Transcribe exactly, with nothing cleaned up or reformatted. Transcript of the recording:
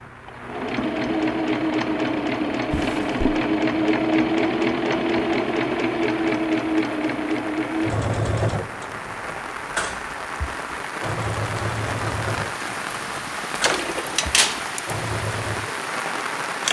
(no speech)